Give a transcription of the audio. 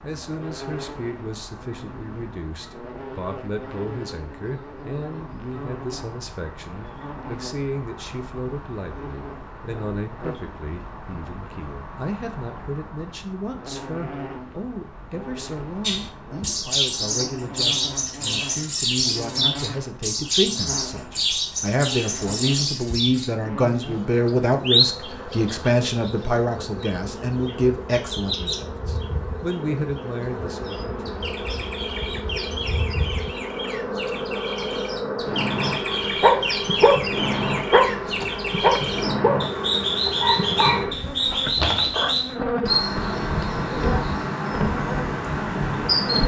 As soon as her speed was sufficiently reduced, Bob let go his anchor, and we had the satisfaction of seeing that she floated lightly and on a perfectly even keel. I have not heard it mentioned once for, ever so long. These pilots are regular jackals, and it seems to me we ought not to hesitate to treat them as such. I have therefore reason to believe that our guns will bear without risk the expansion of the pyroxyle gas and will give excellent results. When we had admired the spectacle,